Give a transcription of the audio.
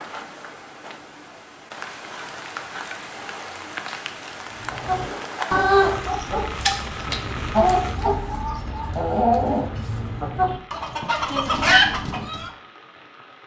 (no speech)